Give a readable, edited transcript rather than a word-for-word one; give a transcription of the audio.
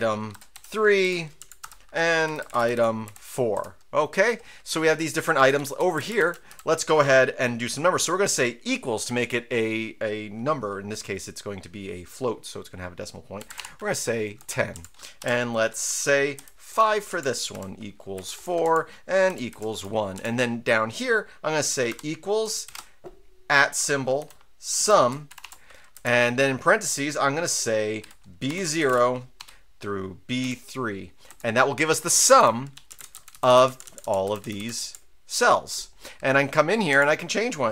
item 3, and item 4. Okay, so we have these different items over here. Let's go ahead and do some numbers. So we're going to say equals to make it a number. In this case, it's going to be a float, so it's going to have a decimal point. We're going to say 10. And let's say 5 for this one equals 4 and equals 1. And then down here, I'm going to say equals @ sum. And then in parentheses, I'm going to say B0 through B3. And that will give us the sum of all of these cells. And I can come in here and I can change one.